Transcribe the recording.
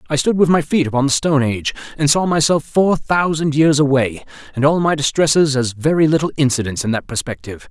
I stood with my feet upon the Stone Age, and saw myself 4,000 years away, and all my distresses as very little incidents in that perspective.